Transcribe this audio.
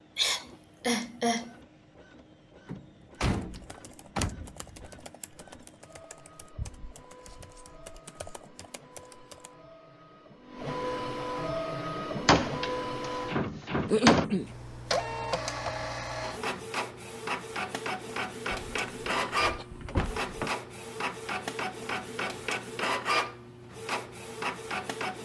(no speech)